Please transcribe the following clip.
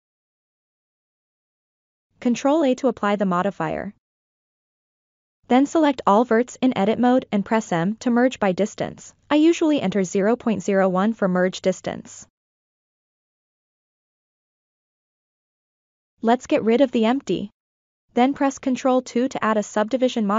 Ctrl-A to apply the modifier. Then select all verts in edit mode and press M to merge by distance. I usually enter 0.01 for merge distance. Let's get rid of the empty. Then press Ctrl-2 to add a subdivision modifier.